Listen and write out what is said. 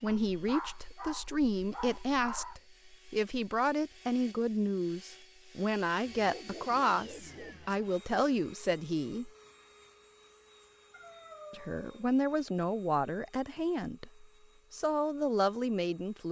When he reached the stream it asked if he brought it any good news. "When I get across I will tell you," said he. When there was no water at hand. So the lovely maiden flew